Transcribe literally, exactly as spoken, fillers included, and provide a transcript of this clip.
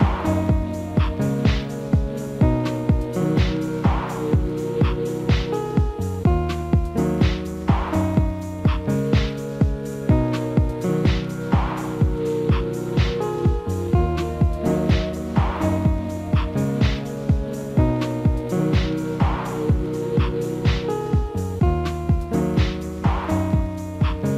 (no speech)